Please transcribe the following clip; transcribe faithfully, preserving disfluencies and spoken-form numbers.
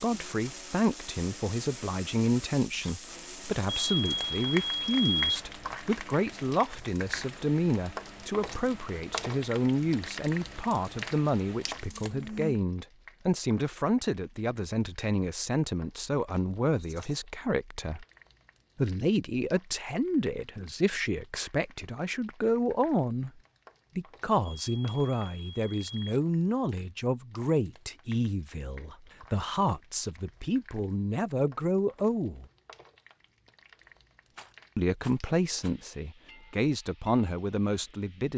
Godfrey thanked him for his obliging intention, but absolutely refused, with great loftiness of demeanour, to appropriate to his own use any part of the money which Pickle had gained, and seemed affronted at the other's entertaining a sentiment so unworthy of his character. The lady attended, as if she expected I should go on. Because in Hōrai there is no knowledge of great evil, the hearts of the people never grow old. A complacency, gazed upon her with a most libidinous